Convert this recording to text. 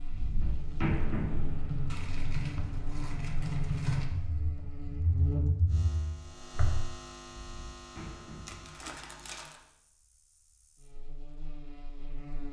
(no speech)